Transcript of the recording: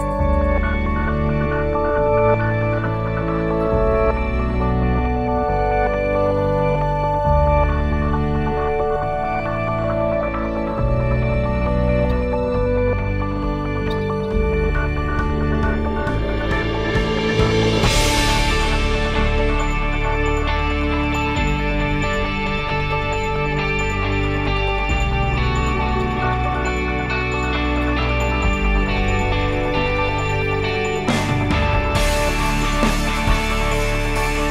(no speech)